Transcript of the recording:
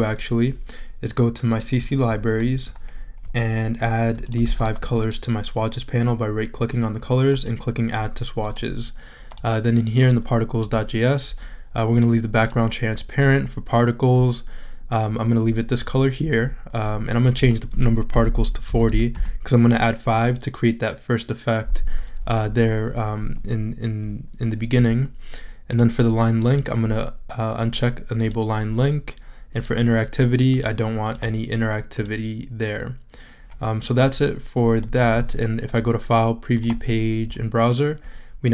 actually is go to my CC libraries and add these 5 colors to my swatches panel by right clicking on the colors and clicking add to swatches. Then in here in the particles.js, we're going to leave the background transparent for particles. I'm going to leave it this color here, and I'm going to change the number of particles to 40 because I'm going to add 5 to create that first effect there in the beginning. And then for the line link, I'm going to uncheck enable line link, and for interactivity, I don't want any interactivity there. So that's it for that. And if I go to File, Preview Page, and Browser,